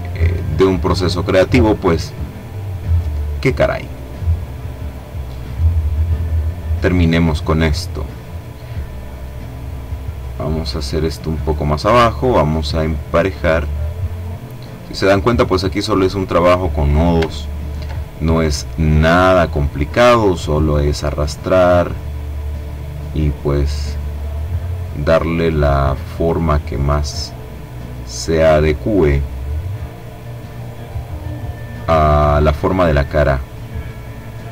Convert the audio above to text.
de un proceso creativo, pues qué caray. Terminemos con esto. Vamos a hacer esto un poco más abajo, vamos a emparejar. Si se dan cuenta, pues aquí solo es un trabajo con nodos, no es nada complicado, solo es arrastrar y pues darle la forma que más se adecue a la forma de la cara